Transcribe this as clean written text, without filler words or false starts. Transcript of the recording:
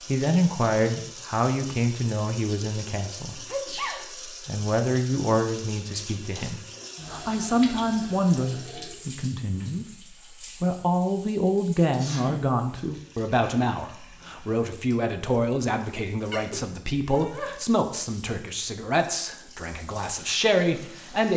He then inquired how you came to know he was in the castle, and whether you ordered me to speak to him. "I sometimes wonder," he continued, "where all the old gang are gone to." For about an hour. Wrote a few editorials advocating the rights of the people, smoked some Turkish cigarettes, drank a glass of sherry, and